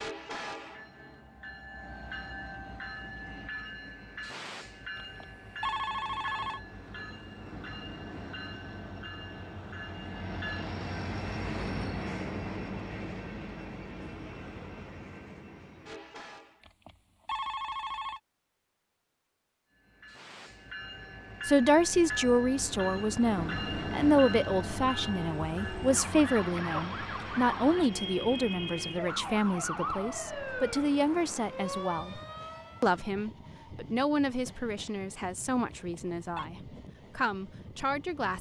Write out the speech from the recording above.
So Darcy's jewelry store was known, and though a bit old-fashioned in a way, was favorably known, not only to the older members of the rich families of the place, but to the younger set as well. I love him, but no one of his parishioners has so much reason as I. Come, charge your glass